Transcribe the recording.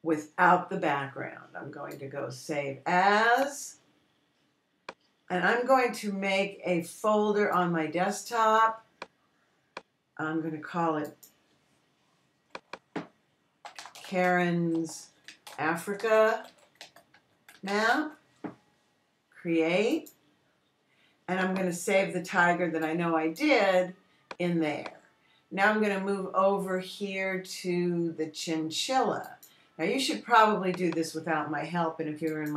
without the background. I'm going to go Save As, and I'm going to make a folder on my desktop. I'm going to call it Karen's Africa map. Create. And I'm going to save the tiger that I know I did in there. Now I'm going to move over here to the chinchilla. Now you should probably do this without my help, and if you're in